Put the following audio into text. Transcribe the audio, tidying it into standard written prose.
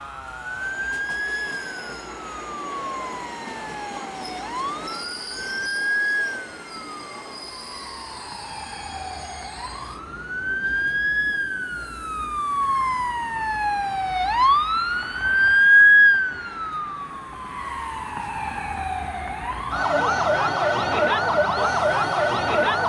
(no speech)